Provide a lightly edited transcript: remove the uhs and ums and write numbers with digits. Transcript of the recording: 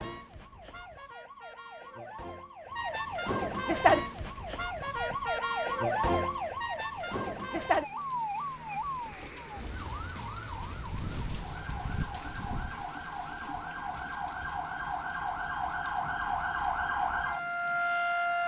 (no speech)